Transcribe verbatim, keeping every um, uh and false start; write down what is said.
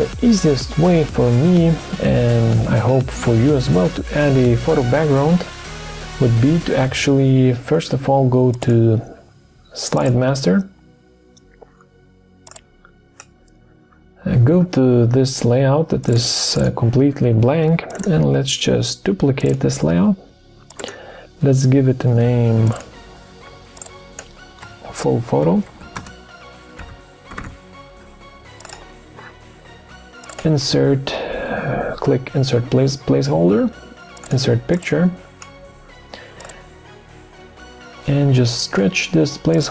The easiest way for me, and I hope for you as well, to add a photo background would be to actually first of all go to Slide Master, and go to this layout that is uh, completely blank, and let's just duplicate this layout. Let's give it a name, Full Photo, insert, uh, click Insert place placeholder, insert picture, and just stretch this placeholder